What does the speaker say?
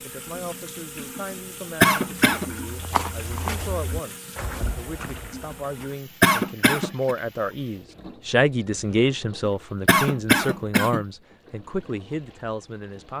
because my officers will kindly command me to speak to you, I will do so at once, after which we can stop arguing and converse more at our ease. Shaggy disengaged himself from the Queen's encircling arms and quickly hid the talisman in his pocket.